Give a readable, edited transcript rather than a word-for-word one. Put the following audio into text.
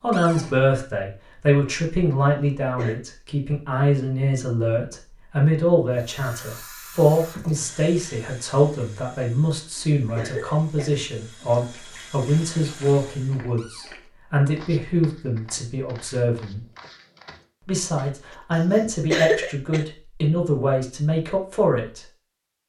On Anne's birthday, they were tripping lightly down it, keeping eyes and ears alert amid all their chatter, for Miss Stacy had told them that they must soon write a composition on A Winter's Walk in the Woods, and it behooved them to be observant. Besides, I meant to be extra good in other ways to make up for it.